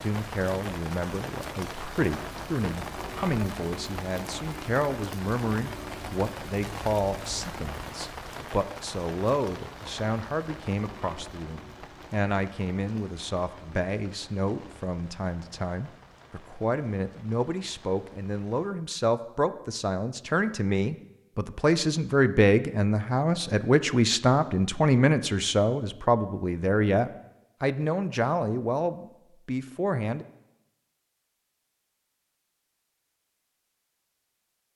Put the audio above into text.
Soon Carol, you remember, a pretty, crooning, humming voice he had. Soon Carol was murmuring what they call seconds, but so low that the sound hardly came across the room. And I came in with a soft bass note from time to time. For quite a minute, nobody spoke, and then Loder himself broke the silence, turning to me. But the place isn't very big, and the house at which we stopped in 20 minutes or so is probably there yet. I'd known Jolly well beforehand.